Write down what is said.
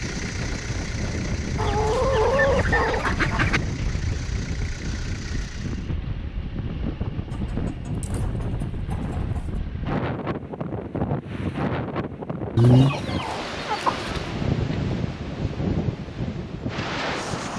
(no speech)